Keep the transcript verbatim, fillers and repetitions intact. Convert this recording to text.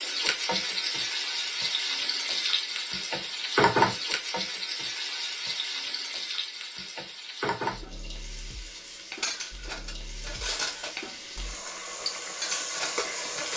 (no speech)